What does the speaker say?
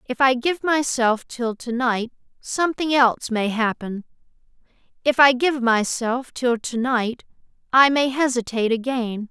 If I give myself till tonight, something else may happen. If I give myself till tonight, I may hesitate again.